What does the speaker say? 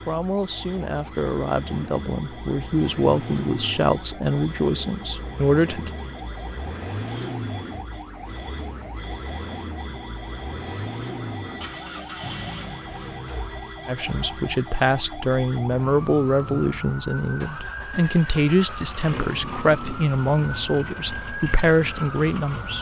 Cromwell soon after arrived in Dublin, where he was welcomed with shouts and rejoicings. In order to actions which had passed during memorable revolutions in England, and contagious distempers crept in among the soldiers, who perished in great numbers.